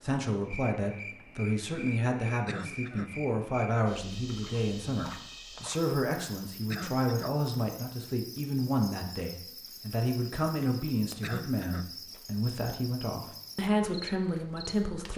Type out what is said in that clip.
Sancho replied that, though he certainly had the habit of sleeping 4 or 5 hours in the heat of the day in summer, to serve her excellence he would try with all his might not to sleep even 1 that day, and that he would come in obedience to her command, and with that he went off. My hands were trembling and my temples